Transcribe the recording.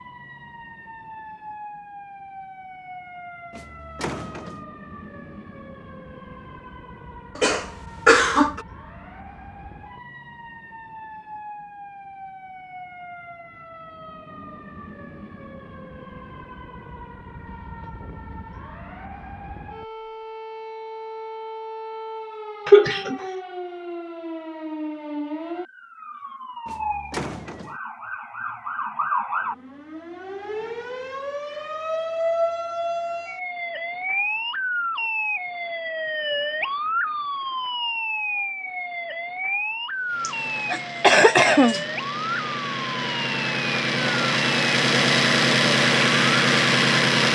(no speech)